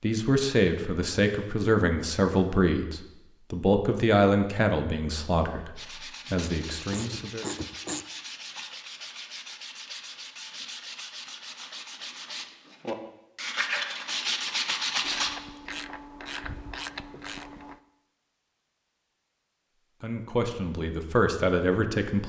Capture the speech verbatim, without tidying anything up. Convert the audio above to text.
These were saved for the sake of preserving the several breeds, the bulk of the island cattle being slaughtered, as the extreme severity. Unquestionably the first that had ever taken place